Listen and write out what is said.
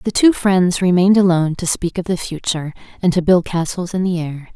The two friends remained alone to speak of the future and to build castles in the air.